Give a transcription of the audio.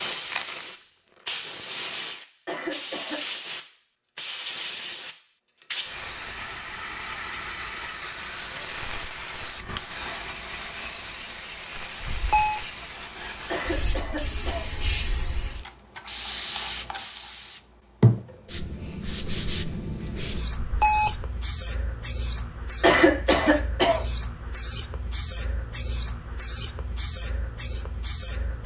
(no speech)